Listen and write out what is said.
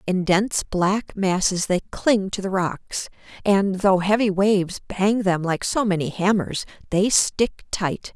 in dense black masses they cling to the rocks, and though heavy waves bang them like so many hammers, they stick tight.